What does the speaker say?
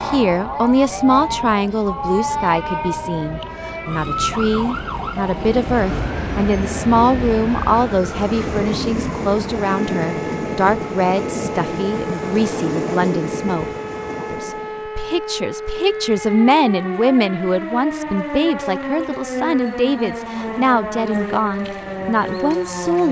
Here, only a small triangle of blue sky could be seen. Not a tree, not a bit of earth, and in the small room all those heavy furnishings closed around her, dark red, stuffy, and greasy with London smoke. Pictures of men and women who had once been babes like her little son and David's, now dead and gone. Not one soul